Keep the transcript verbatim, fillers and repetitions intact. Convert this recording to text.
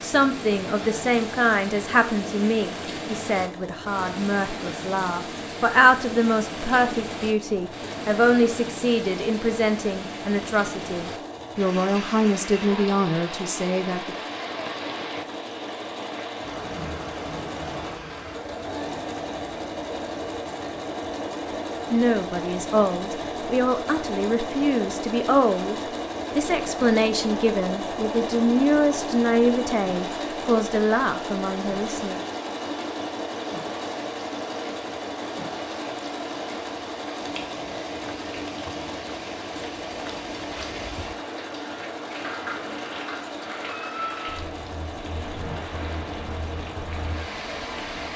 "Something of the same kind has happened to me," he said with a hard, mirthless laugh. "For out of the most perfect beauty I have only succeeded in presenting an atrocity." "Your Royal Highness did me the honor to say that the "Nobody is old. We all utterly refuse to be old." This explanation, given with the demurest naïveté, caused a laugh among her listeners.